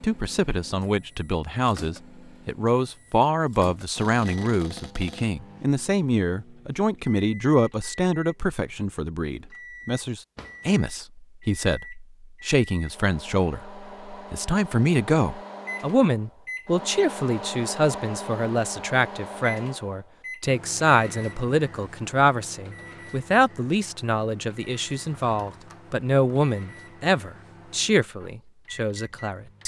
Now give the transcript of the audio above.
Too precipitous on which to build houses, it rose far above the surrounding roofs of Peking. In the same year, a joint committee drew up a standard of perfection for the breed. Messrs. Amos, he said, shaking his friend's shoulder, it's time for me to go. A woman will cheerfully choose husbands for her less attractive friends or take sides in a political controversy without the least knowledge of the issues involved, but no woman ever cheerfully chose a claret.